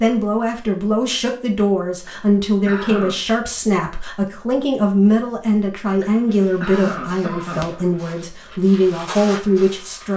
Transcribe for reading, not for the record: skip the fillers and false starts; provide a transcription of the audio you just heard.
Then blow after blow shook the doors, until there came a sharp snap, a clinking of metal, and a triangular bit of iron fell inwards, leaving a hole through which Strut